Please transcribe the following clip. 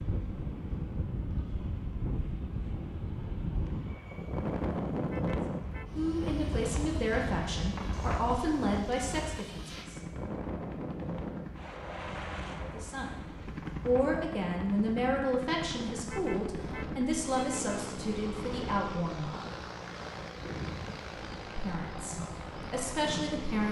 Who, in the placing of their affection, are often led by sex differences. The Sun. Or, again, when the marital affection has cooled, and this love is substituted for the outworn love. Parents, especially the parents